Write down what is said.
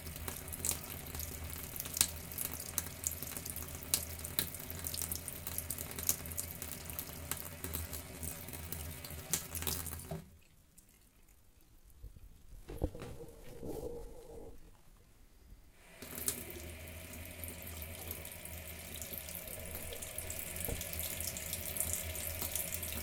(no speech)